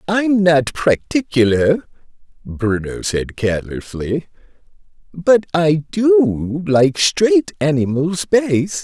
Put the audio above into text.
"I'm not particular," Bruno said carelessly, "but I do like straight animals best."